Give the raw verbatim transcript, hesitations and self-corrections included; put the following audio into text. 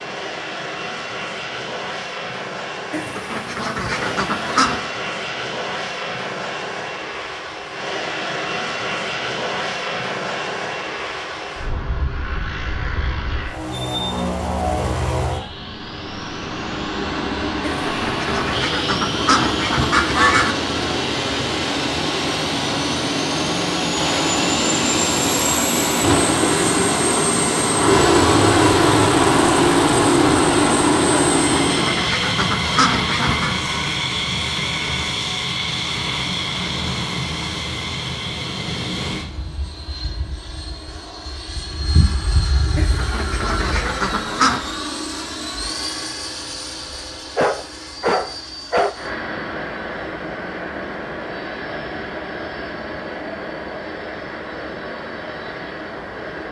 (no speech)